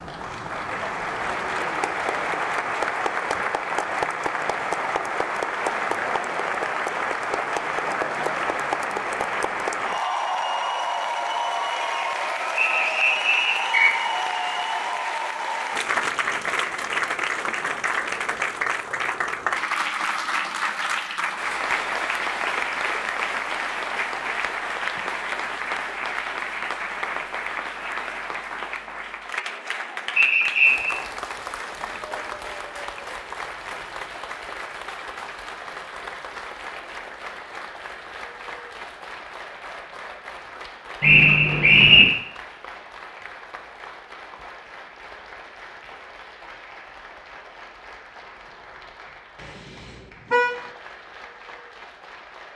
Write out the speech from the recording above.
(no speech)